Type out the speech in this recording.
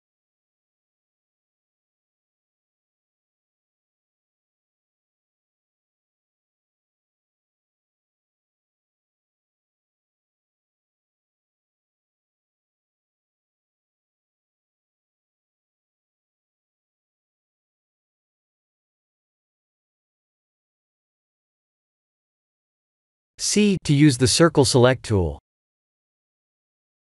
C. To use the Circle Select tool.